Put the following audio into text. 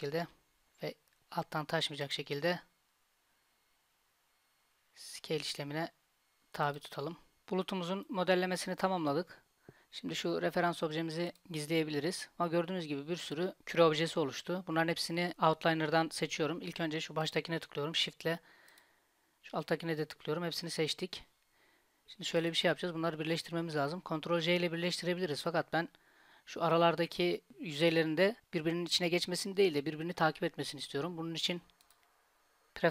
şekilde ve alttan taşmayacak şekilde scale işlemine tabi tutalım. Bulutumuzun modellemesini tamamladık. Şimdi şu referans objemizi gizleyebiliriz. Ama gördüğünüz gibi bir sürü küre objesi oluştu. Bunların hepsini Outliner'dan seçiyorum. İlk önce şu baştakine tıklıyorum. Shift ile şu alttakine de tıklıyorum. Hepsini seçtik. Şimdi şöyle bir şey yapacağız. Bunları birleştirmemiz lazım. Ctrl+J ile birleştirebiliriz. Fakat ben şu aralardaki yüzeylerinde birbirinin içine geçmesini değil de birbirini takip etmesini istiyorum. Bunun için